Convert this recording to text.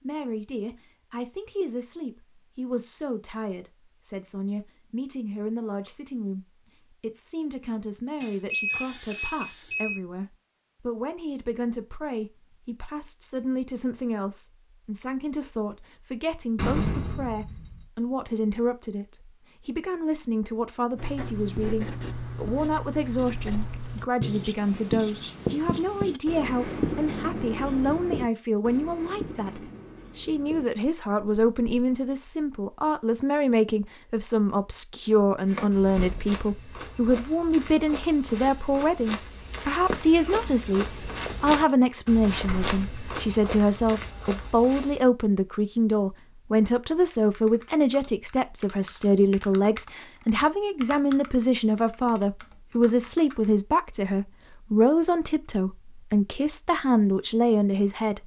"Mary, dear, I think he is asleep. He was so tired," said Sónya, meeting her in the large sitting room. It seemed to Countess Mary that she crossed her path everywhere. But when he had begun to pray he passed suddenly to something else and sank into thought, forgetting both the prayer and what had interrupted it. He began listening to what Father Pacy was reading, but worn out with exhaustion, he gradually began to doze. "You have no idea how unhappy, how lonely I feel when you are like that." She knew that his heart was open even to this simple, artless merrymaking of some obscure and unlearned people who had warmly bidden him to their poor wedding. "Perhaps he is not asleep. I'll have an explanation with him," she said to herself, or boldly opened the creaking door, went up to the sofa with energetic steps of her sturdy little legs, and having examined the position of her father, who was asleep with his back to her, rose on tiptoe and kissed the hand which lay under his head.